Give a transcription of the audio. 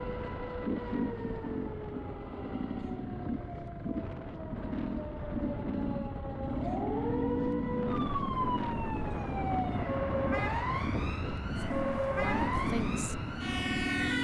Thanks.